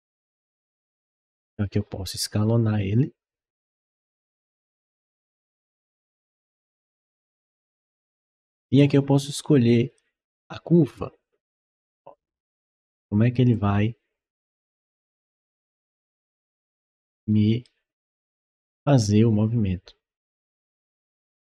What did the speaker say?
Aqui eu posso escalonar ele. E aqui eu posso escolher a curva. Como é que ele vai me fazer o movimento.